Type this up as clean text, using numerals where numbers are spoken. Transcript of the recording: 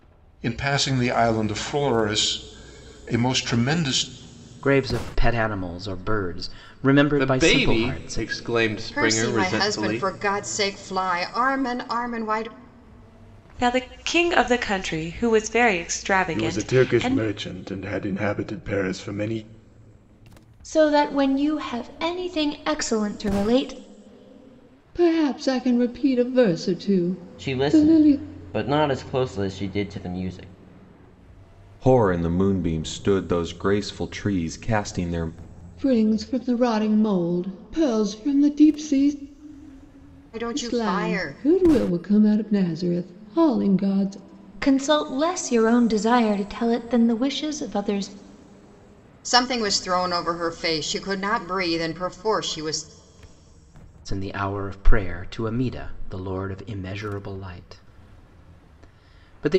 In passing the island of Flores, a most tremendous... Graves of pet animals or birds, remembered by simple hearts. Exclaimed Springer resentfully. Percy, my husband, for God's sake fly. Armin, why... Now the king of the country, who was very extravagant... He was a Turkish merchant and had inhabited Paris for many... So that when you have anything excellent to relate... Perhaps I can repeat a verse or two. She listened, but not as closely as she did to the music. Hoar in the moonbeam stood those graceful trees, casting their... Springs from the rotting mold, pearls from the deep seas. Why don't you fire? Goodwill will come out of Nazareth, all in God's... Consult less your own desire to tell it than the wishes of others. Something was thrown over her face. She could not breathe, and perforce she was... In the hour of prayer to Amida, the Lord of immeasurable light. But